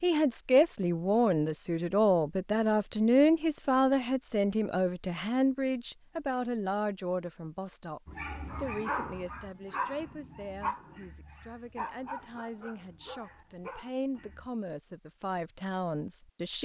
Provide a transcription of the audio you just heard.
He had scarcely worn the suit at all, but that afternoon his father had sent him over to Hanbridge about a large order from Bostocks, the recently established drapers there, whose extravagant advertising had shocked and pained the commerce of the Five Towns.